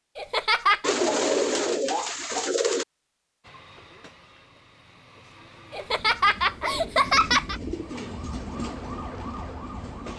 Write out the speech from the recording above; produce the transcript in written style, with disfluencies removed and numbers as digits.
(no speech)